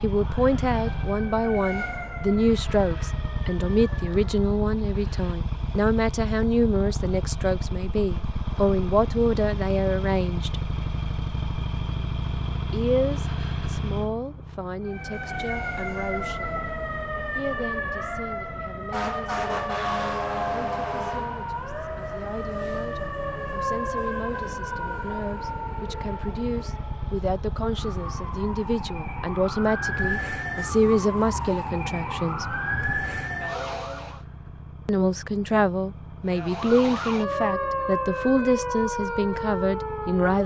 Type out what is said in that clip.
He will point out one by one the new strokes and omit the original one every time, no matter how numerous the next strokes may be, or in what order they are arranged. Ears small, fine in texture and rose shape. Here then it is seen that we have a mechanism which the physiologists as the ideomotor or sensory motor system of nerves which can produce, without the consciousness of the individual and automatically, a series of muscular contractions. Animals can travel may be gleaned from the fact that the full distance has been covered in rather